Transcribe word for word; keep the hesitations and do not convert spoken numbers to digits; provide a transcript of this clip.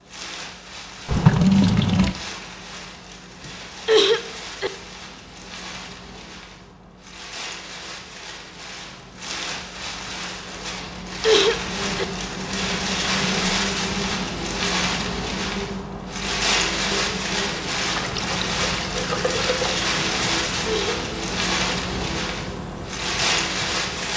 (no speech)